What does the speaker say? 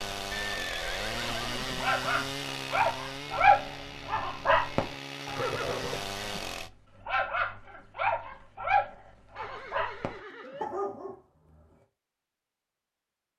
(no speech)